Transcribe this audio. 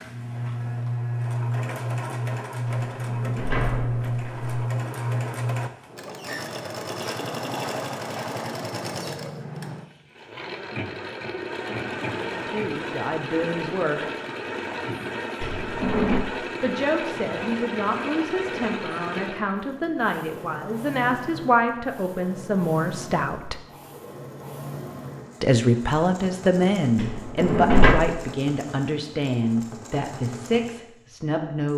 God doing his work. But Job said he would not lose his temper on account of the night it was, and asked his wife to open some more stout. As repellent as the men, and Button-Bright began to understand that the 6 snub-nosed